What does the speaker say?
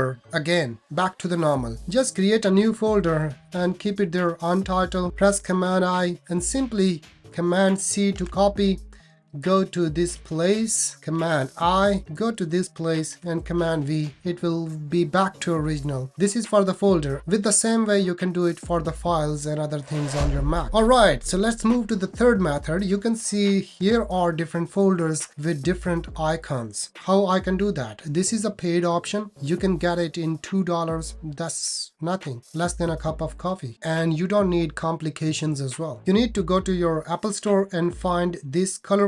Again, back to the normal. Just create a new folder and keep it there untitled. Press Command I and simply Command C to copy. Go to this place, Command I, go to this place and Command V. It will be back to original. This is for the folder. With the same way you can do it for the files and other things on your Mac. Alright, so let's move to the third method. You can see here are different folders with different icons. How I can do that? This is a paid option. You can get it in $2. That's nothing, less than a cup of coffee. And you don't need complications as well. You need to go to your Apple Store and find this color